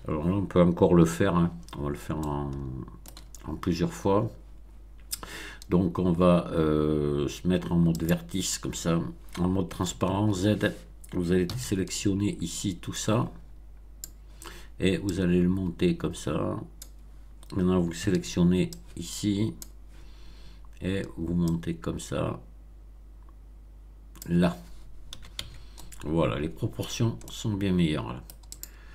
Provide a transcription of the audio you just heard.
Alors là, on peut encore le faire, hein. On va le faire en plusieurs fois. Donc on va se mettre en mode vertice comme ça, en mode transparent Z. Vous allez sélectionner ici tout ça et vous allez le monter comme ça. Maintenant vous le sélectionnez ici et vous montez comme ça là. Voilà, les proportions sont bien meilleures là.